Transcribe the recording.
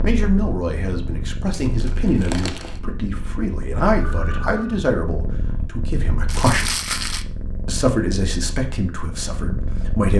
Major Milroy has been expressing his opinion of you pretty freely, and I thought it highly desirable to give him a caution. Suffered as I suspect him to have suffered, might have